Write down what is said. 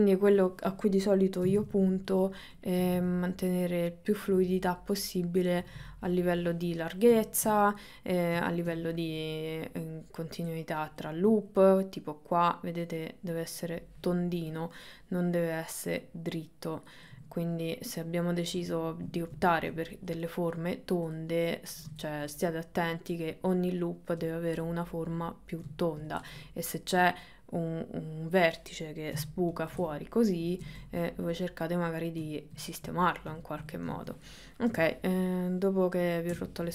Quindi quello a cui di solito io punto è mantenere più fluidità possibile a livello di larghezza, a livello di continuità tra loop, tipo qua vedete deve essere tondino, non deve essere dritto. Quindi se abbiamo deciso di optare per delle forme tonde, cioè stiate attenti che ogni loop deve avere una forma più tonda, e se c'è un vertice che spuca fuori così, voi cercate magari di sistemarlo in qualche modo. Ok, dopo che vi ho rotto le